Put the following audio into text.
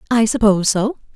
I suppose so.